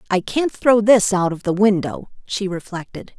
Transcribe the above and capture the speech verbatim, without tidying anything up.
I can't throw this out of the window, she reflected.